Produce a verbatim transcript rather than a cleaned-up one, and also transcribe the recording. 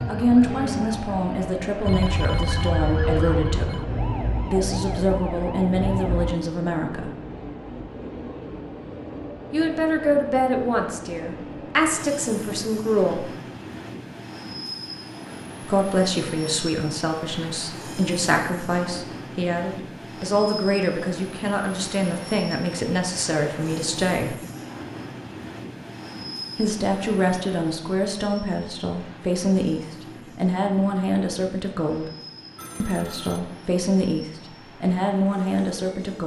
Again, twice in this poem is the triple nature of this dome alluded to. This is observable in many of the religions of America. You had better go to bed at once, dear. Ask Dixon for some gruel. God bless you for your sweet unselfishness, and your sacrifice, he added, is all the greater because you cannot understand the thing that makes it necessary for me to stay. His statue rested on a square stone pedestal facing the east, and had in one hand a serpent of gold. Pedestal facing the east, and had in one hand a serpent of gold.